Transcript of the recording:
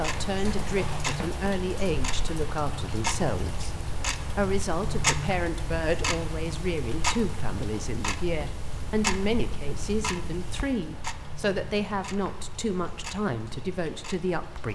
turned adrift at an early age to look after themselves, a result of the parent bird always rearing 2 families in the year, and in many cases even 3, so that they have not too much time to devote to the upbringing.